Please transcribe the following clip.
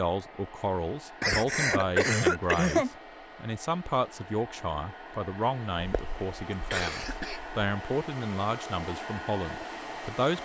shells or corals, Bolton Bays and Greys, and in some parts of Yorkshire by the wrong name of Corsican fowls. They are imported in large numbers from Holland, but those